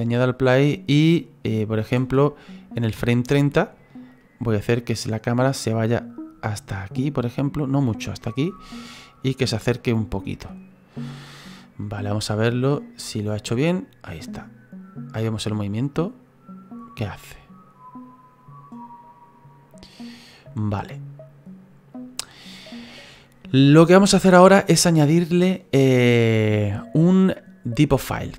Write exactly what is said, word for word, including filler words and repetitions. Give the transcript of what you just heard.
añado al play y, eh, por ejemplo, en el frame treinta voy a hacer que la cámara se vaya hasta aquí, por ejemplo, no mucho, hasta aquí, y que se acerque un poquito. Vale, vamos a verlo, si lo ha hecho bien. Ahí está. Ahí vemos el movimiento que hace. Vale. Lo que vamos a hacer ahora es añadirle eh, un Depth of Field.